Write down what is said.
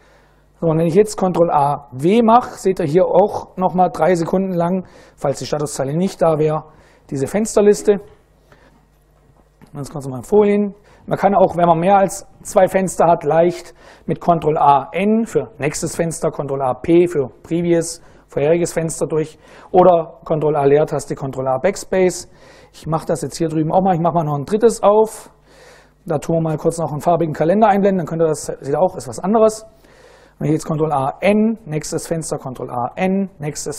So, und wenn ich jetzt Ctrl-A-W mache, seht ihr hier auch nochmal 3 Sekunden lang, falls die Statuszeile nicht da wäre, diese Fensterliste. Jetzt kommt es mal Folien. Man kann auch, wenn man mehr als 2 Fenster hat, leicht mit Ctrl-A-N für nächstes Fenster, Ctrl-A-P für Previous, vorheriges Fenster durch oder Ctrl-A-Leertaste, Ctrl-A-Backspace. Ich mache das jetzt hier drüben auch mal. Ich mache mal noch ein drittes auf. Da tun wir mal kurz noch einen farbigen Kalender einblenden, dann könnt ihr das, seht ihr auch, ist was anderes. Wenn ich jetzt Ctrl-A-N, nächstes Fenster, Ctrl-A-N, nächstes